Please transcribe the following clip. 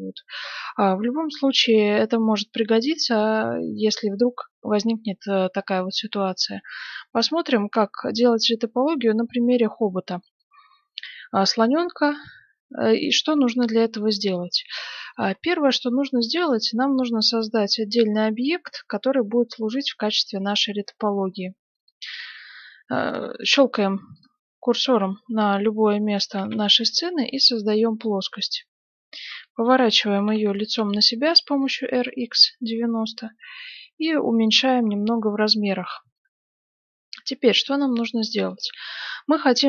В любом случае это может пригодиться, если вдруг возникнет такая вот ситуация. Посмотрим, как делать топологию на примере хобота слоненка. И что нужно для этого сделать? Первое, что нужно сделать, нам нужно создать отдельный объект, который будет служить в качестве нашей ретопологии. Щелкаем курсором на любое место нашей сцены и создаем плоскость. Поворачиваем ее лицом на себя с помощью RX90 и уменьшаем немного в размерах. Теперь, что нам нужно сделать? Мы хотим